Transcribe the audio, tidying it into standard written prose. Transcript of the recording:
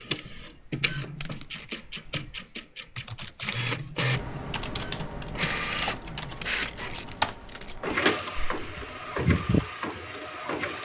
(no speech)